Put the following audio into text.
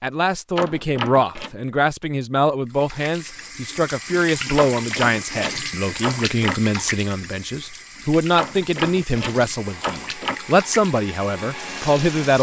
At last Thor became wroth, and grasping his mallet with both hands, he struck a furious blow on the giant's head. Loki, looking at the men sitting on the benches, who would not think it beneath him to wrestle with thee. Let somebody, however, call hither that